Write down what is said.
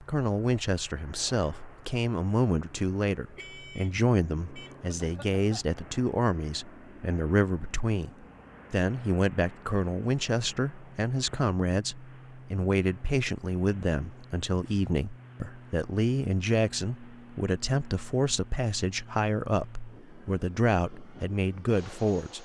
Colonel Winchester himself came a moment or two later and joined them as they gazed at the two armies and the river between. Then he went back to Colonel Winchester and his comrades and waited patiently with them until evening, that Lee and Jackson would attempt to force a passage higher up, where the drought had made good fords.